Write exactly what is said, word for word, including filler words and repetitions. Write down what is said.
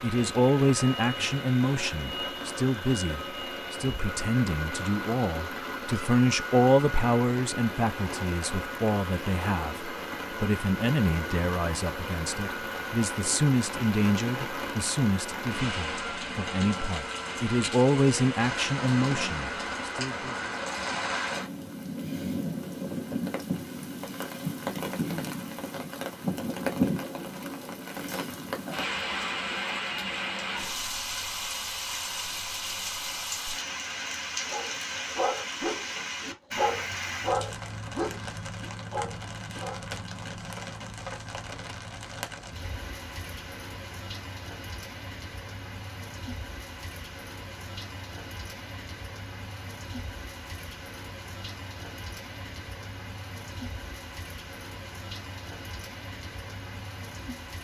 It is always in action and motion, still busy, still pretending to do all, to furnish all the powers and faculties with all that they have. But if an enemy dare rise up against it, it is the soonest endangered, the soonest defeated of any part. It is always in action and motion, still busy.